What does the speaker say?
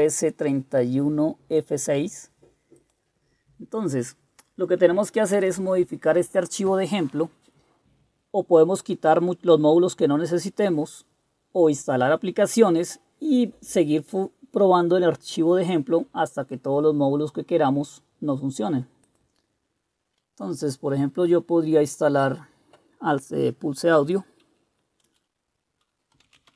S31F6. Entonces, lo que tenemos que hacer es modificar este archivo de ejemplo, o podemos quitar los módulos que no necesitemos, o instalar aplicaciones y seguir probando el archivo de ejemplo hasta que todos los módulos que queramos no funcionen. Entonces, por ejemplo, yo podría instalar Pulse Audio.